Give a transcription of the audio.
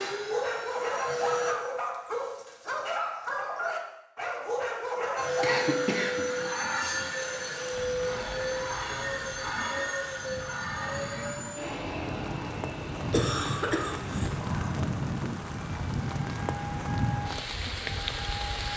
(no speech)